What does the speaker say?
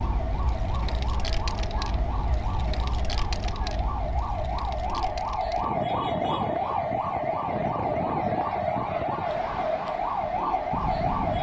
(no speech)